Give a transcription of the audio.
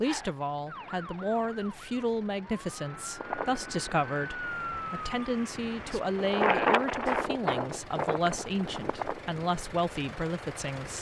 least of all, had the more than feudal magnificence, thus discovered, a tendency to allay the irritable feelings of the less ancient and less wealthy Berlifitzings.